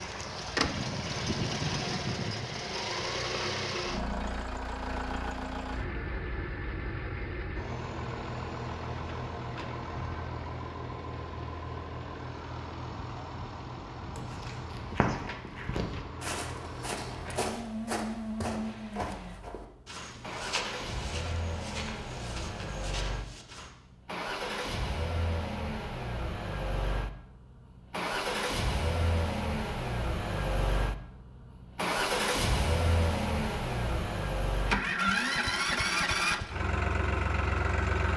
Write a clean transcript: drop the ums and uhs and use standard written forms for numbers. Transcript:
(no speech)